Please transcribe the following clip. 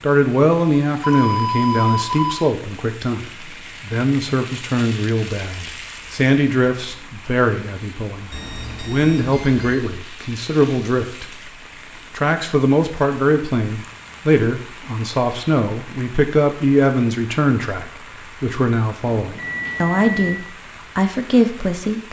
Started well in the afternoon and came down a steep slope in quick time. Then the surface turned real bad. Sandy drifts, very heavy pulling. Wind helping greatly, considerable drift. Tracks for the most part very plain. Later, on soft snow, we picked up E. Evans' return track, which we're now following. So I do. I forgive Pussy.